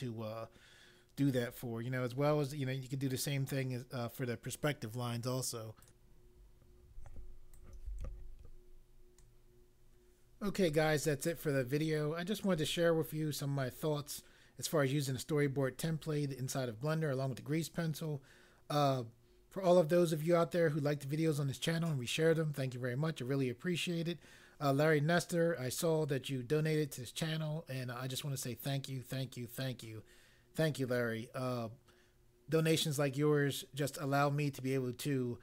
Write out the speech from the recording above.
to do that for, as well as, you can do the same thing for the perspective lines also. Okay guys, that's it for the video. I just wanted to share with you some of my thoughts as far as using a storyboard template inside of Blender along with the grease pencil. For all of those of you out there who like the videos on this channel and we share them, thank you very much. I really appreciate it. Larry Nestor, I saw that you donated to this channel, and I just want to say thank you, thank you, thank you. Thank you, Larry. Donations like yours just allow me to be able to